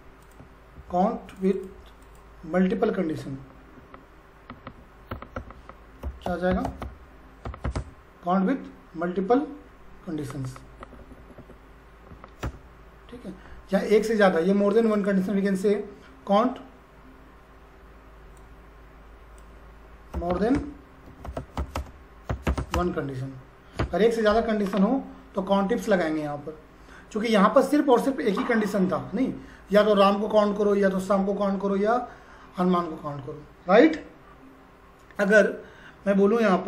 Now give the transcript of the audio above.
count with multiple condition, क्या आ जाएगा? count with multiple conditions, ठीक है, या एक से ज्यादा, ये more than one condition we can say count more than one condition। अगर एक से ज्यादा कंडीशन हो तो काउंट इफ्स लगाएंगे यहाँ पर, क्योंकि यहाँ पर सिर्फ और सिर्फ एक ही कंडीशन था, नहीं, या तो राम को काउंट करो, या तो शाम को काउंट करो, या हनुमान को काउंट करो, राइट। अगर मैं बोलूँ यहाँ पर